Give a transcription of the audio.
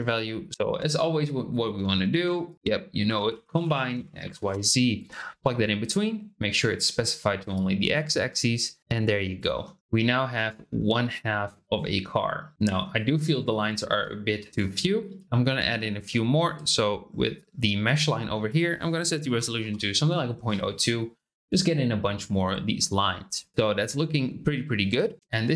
value. So as always, what we want to do, yep, you know it, combine x, y, z, plug that in between, make sure it's specified to only the x-axis, and there you go. We now have 1/2 of a car. Now, I do feel the lines are a bit too few. I'm going to add in a few more. So with the mesh line over here, I'm going to set the resolution to something like a 0.02. Just get in a bunch more of these lines. So that's looking pretty good. And this